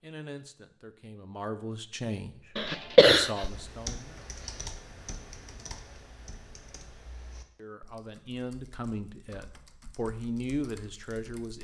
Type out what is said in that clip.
In an instant, there came a marvelous change. I saw the stone of an end coming for he knew that his treasure was